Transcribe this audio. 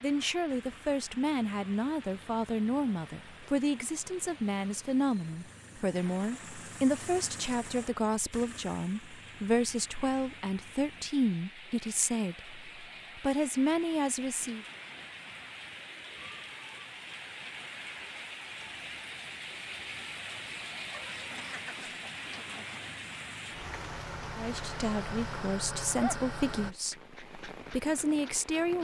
then surely the first man had neither father nor mother, for the existence of man is phenomenal. Furthermore, in the first chapter of the Gospel of John, verses 12 and 13, it is said, "But as many as receive..." to have recourse to sensible figures, because in the exterior